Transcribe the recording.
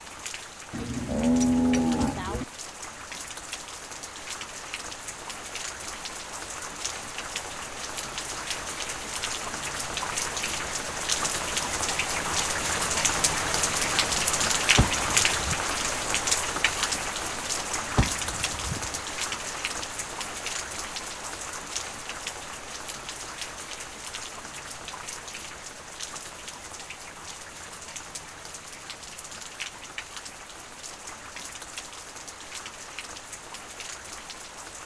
(no speech)